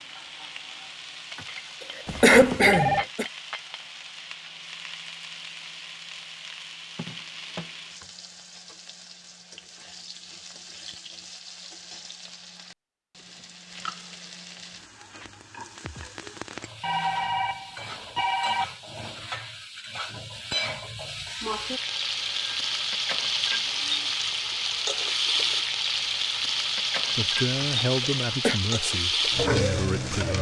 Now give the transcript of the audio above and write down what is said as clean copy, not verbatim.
The held them at its mercy whenever it prevailed.